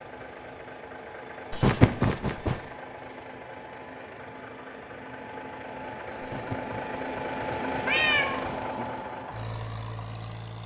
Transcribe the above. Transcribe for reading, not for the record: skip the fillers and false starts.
(no speech)